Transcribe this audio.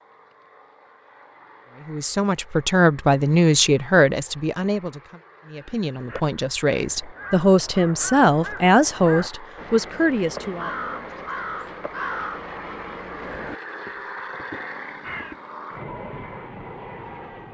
who was so much perturbed by the news she had heard as to be unable to come to any opinion on the point just raised. The host himself, as host, was courteous to all.